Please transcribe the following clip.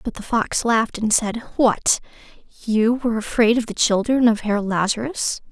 But the fox laughed and said, "What? You were afraid of the children of Herr Lazarus?